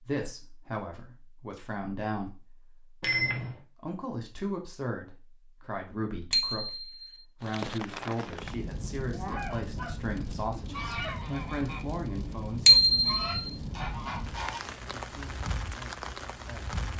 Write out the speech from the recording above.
This, however, was frowned down. "Uncle is too absurd," cried Ruby to Crook, round whose shoulder she had seriously placed a string of sausages. "My friend Florian phones.